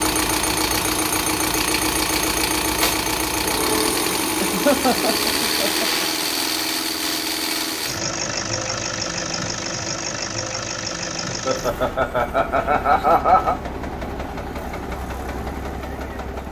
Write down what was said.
(no speech)